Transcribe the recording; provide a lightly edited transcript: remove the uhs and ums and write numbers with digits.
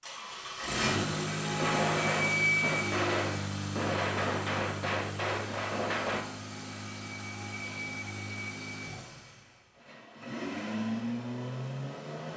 (no speech)